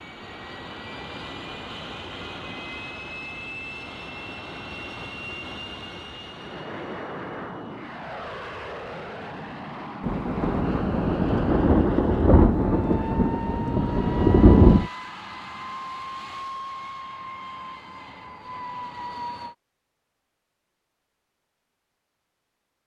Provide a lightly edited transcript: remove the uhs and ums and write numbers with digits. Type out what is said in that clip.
(no speech)